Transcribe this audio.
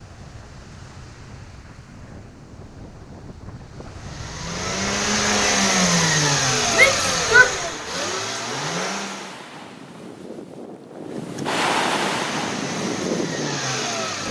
(no speech)